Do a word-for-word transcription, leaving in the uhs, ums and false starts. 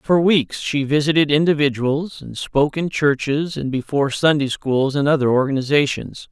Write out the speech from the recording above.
For weeks, she visited individuals and spoke in churches and before Sunday schools and other organizations.